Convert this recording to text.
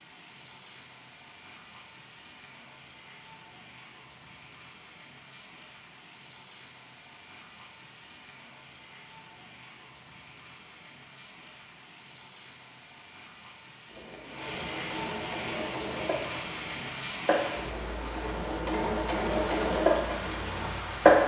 (no speech)